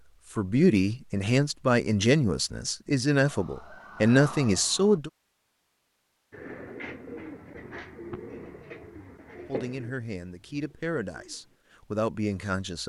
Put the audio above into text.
For beauty, enhanced by ingenuousness, is ineffable, and nothing is so adorable. Holding in her hand the key to paradise without being conscious